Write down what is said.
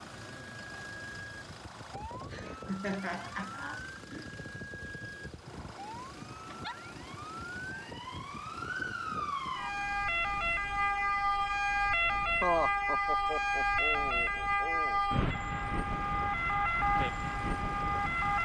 (no speech)